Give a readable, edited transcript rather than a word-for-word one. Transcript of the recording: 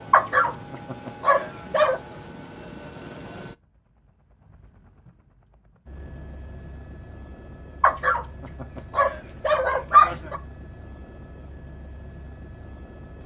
(no speech)